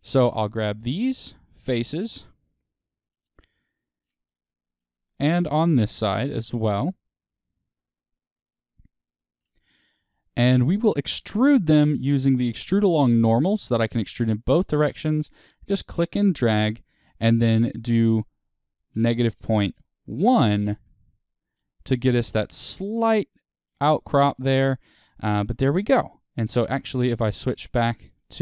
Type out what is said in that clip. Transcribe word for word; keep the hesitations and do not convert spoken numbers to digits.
So I'll grab these faces, and on this side as well, and we will extrude them using the extrude along normal so that I can extrude in both directions. Just click and drag, and then do negative zero point one to get us that slight outcrop there. Uh, but there we go. And so actually, if I switch back